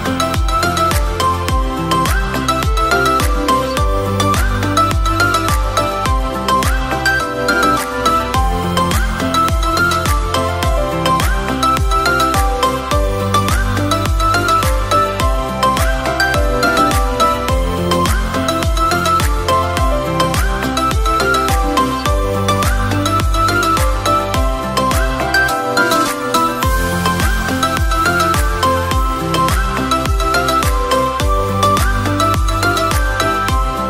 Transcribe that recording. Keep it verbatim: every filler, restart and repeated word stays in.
(no speech)